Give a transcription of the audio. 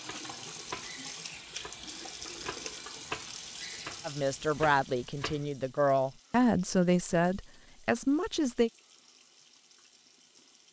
Of Mr. Bradley, continued the girl. So they said, as much as they